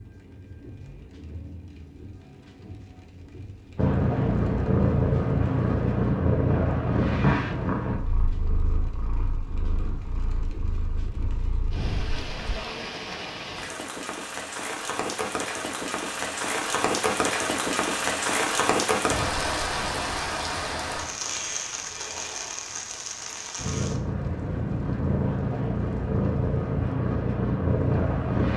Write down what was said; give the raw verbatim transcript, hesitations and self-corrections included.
(no speech)